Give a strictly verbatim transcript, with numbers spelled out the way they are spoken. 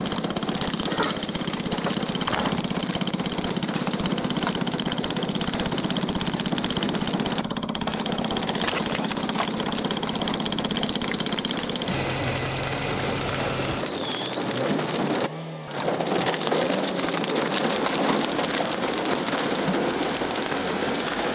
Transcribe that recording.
(no speech)